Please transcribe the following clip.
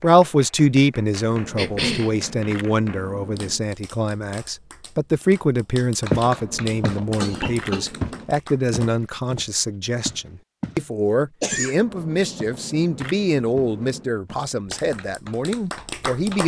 Ralph was too deep in his own troubles to waste any wonder over this anticlimax, but the frequent appearance of Moffat's name in the morning papers acted as an unconscious suggestion. Therefore, the imp of mischief seemed to be in old Mr. Possum's head that morning, for he began